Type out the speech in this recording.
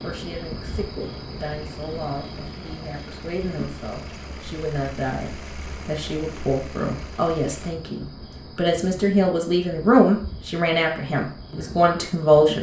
or she had been sick with dying so long and he had persuaded himself she would not die, that she would pull through. Oh yes, thank you. But as Mr. Hill was leaving the room, she ran after him. He was going into convulsions.